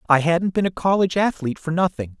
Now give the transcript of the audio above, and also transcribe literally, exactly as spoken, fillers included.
I hadn't been a college athlete for nothing.